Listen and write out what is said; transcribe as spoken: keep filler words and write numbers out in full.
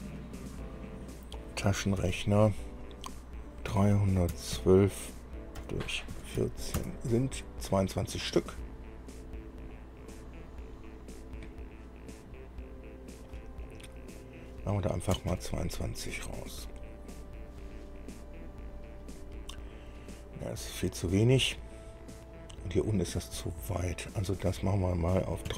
Taschenrechner. dreihundertzwölf durch vierzehn sind zweiundzwanzig Stück. Machen wir da einfach mal zweiundzwanzig raus. Ja, das ist viel zu wenig. Und hier unten ist das zu weit. Also das machen wir mal auf